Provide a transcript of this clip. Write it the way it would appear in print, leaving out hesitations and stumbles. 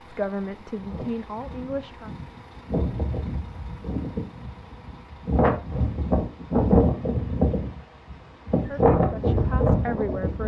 government to detain all English perfect that should pass everywhere for